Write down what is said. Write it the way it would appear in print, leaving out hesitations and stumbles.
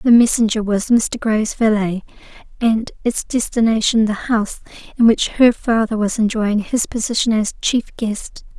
The messenger was Mr. Gray's valet, and its destination the house in which her father was enjoying his position as chief guest.